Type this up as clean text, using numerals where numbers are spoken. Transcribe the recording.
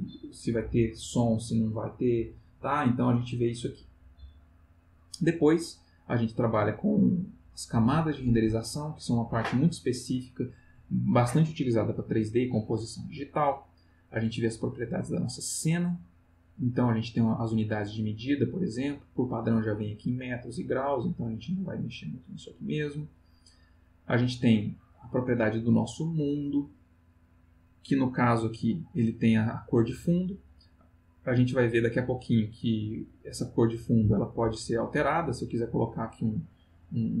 se vai ter som, se não vai ter, tá? Então a gente vê isso aqui. Depois a gente trabalha com as camadas de renderização, que são uma parte muito específica, bastante utilizada para 3D e composição digital. A gente vê as propriedades da nossa cena. Então a gente tem as unidades de medida, por exemplo, por padrão já vem aqui em metros e graus, então a gente não vai mexer muito nisso aqui mesmo. A gente tem a propriedade do nosso mundo, que no caso aqui ele tem a cor de fundo. A gente vai ver daqui a pouquinho que essa cor de fundo ela pode ser alterada. Se eu quiser colocar aqui um